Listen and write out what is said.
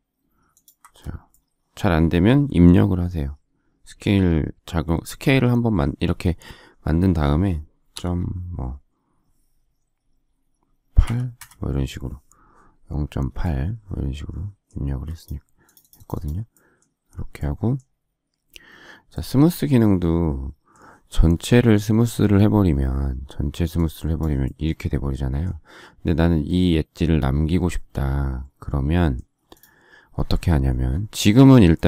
자, 잘 안되면 입력을 하세요. 스케일을 한번 이렇게 만든 다음에 8 이런 식으로 0.8 이런 식으로 입력을 했거든요. 이렇게 하고, 자, 스무스 기능도 전체 스무스를 해버리면 이렇게 돼버리잖아요. 근데 나는 이 엣지를 남기고 싶다. 그러면 어떻게 하냐면, 지금은 일단